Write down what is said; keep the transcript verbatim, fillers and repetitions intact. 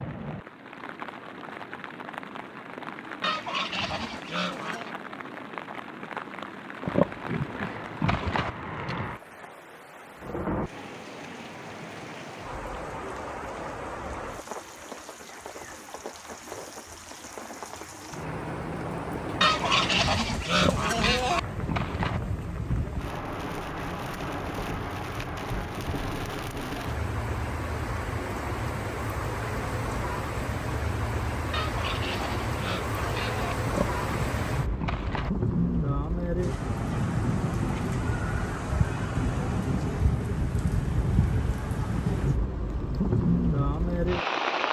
(no speech)